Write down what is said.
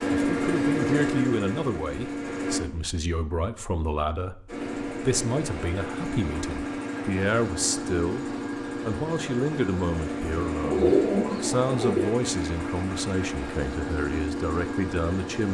"It could have been dear to you in another way," said Mrs. Yeobright from the ladder. This might have been a happy meeting. The air was still, and while she lingered a moment here alone, sounds of voices in conversation came to her ears directly down the chimney.